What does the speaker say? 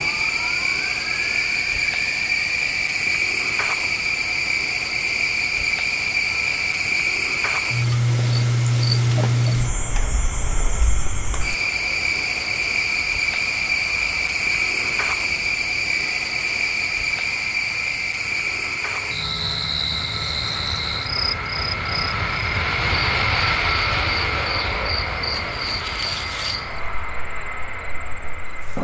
(no speech)